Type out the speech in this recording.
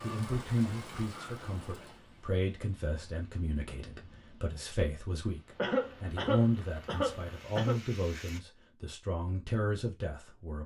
He importuned his priests for comfort, prayed, confessed, and communicated, but his faith was weak, and he owned that, in spite of all his devotions, the strong terrors of death were